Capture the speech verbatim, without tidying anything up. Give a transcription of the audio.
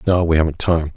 No, we haven't time.